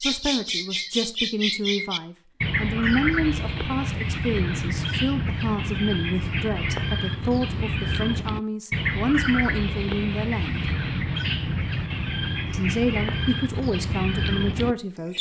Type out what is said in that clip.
Prosperity was just beginning to revive, and the remembrance of past experiences filled the hearts of many with dread at the thought of the French armies once more invading their land. In Zeeland, he could always count upon a majority vote